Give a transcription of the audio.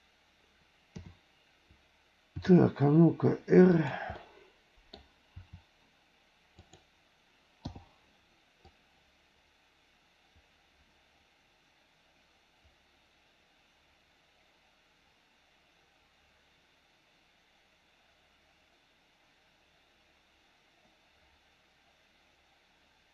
Так, а ну-ка, R.